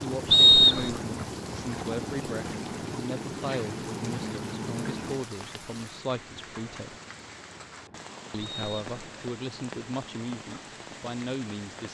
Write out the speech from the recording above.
watched every movement, listened to every breath, and never failed to administer the strongest cordials upon the slightest pretext. However, who had listened with much amusement, by no means